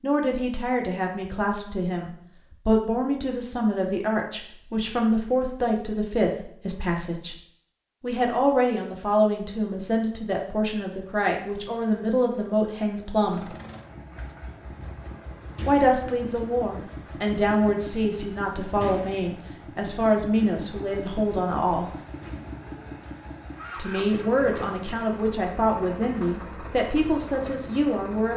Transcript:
Nor did he tire to have me clasped to him, but bore me to the summit of the arch which from the fourth dyke to the fifth is passage. We had already on the following tomb ascended to that portion of the crag which o'er the middle of the moat hangs plumb. Why dost leave the war? And downward ceased he not to fall amain, as far as Minos who lays a hold on all. To me words, on account of which I thought within me that people such as you are were